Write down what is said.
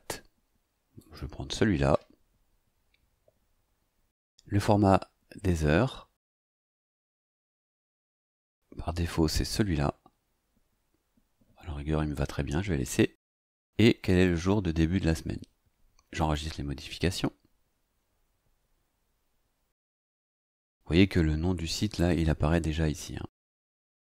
Je vais prendre celui-là. Le format des heures. Par défaut, c'est celui-là. À la rigueur, il me va très bien, je vais laisser. Et quel est le jour de début de la semaine? J'enregistre les modifications. Vous voyez que le nom du site, là, il apparaît déjà ici.